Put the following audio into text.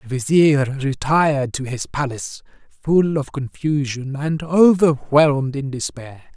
vizier retired to his palace, full of confusion and overwhelmed in despair.